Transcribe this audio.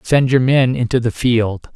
Send your men into the field.